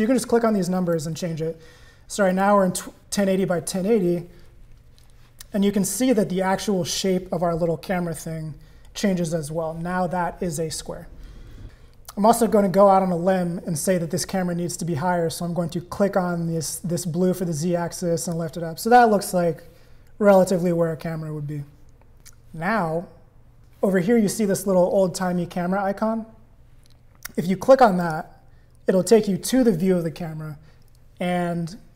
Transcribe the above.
You can just click on these numbers and change it. So right now we're in 1080 by 1080, and you can see that the actual shape of our little camera thing changes as well. Now that is a square. I'm also going to go out on a limb and say that this camera needs to be higher, so I'm going to click on this blue for the z-axis and lift it up. So that looks like relatively where a camera would be. Now, over here you see this little old-timey camera icon. If you click on that, it'll take you to the view of the camera, and